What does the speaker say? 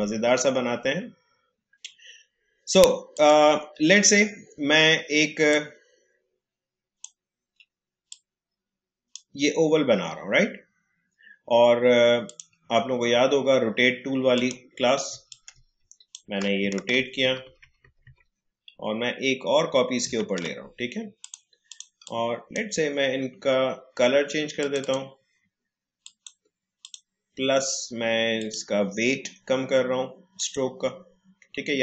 मजेदार सा बनाते हैं। सो लेट्स से मैं एक ये ओवल बना रहा हूं, राइट, और आप लोगों को याद होगा रोटेट टूल वाली क्लास, मैंने ये रोटेट किया और मैं एक और कॉपी इसके ऊपर ले रहा हूं, ठीक है, और लेट्स से मैं इनका कलर चेंज कर देता हूं, प्लस मैं इसका वेट कम कर रहा हूं स्ट्रोक का, ठीक है।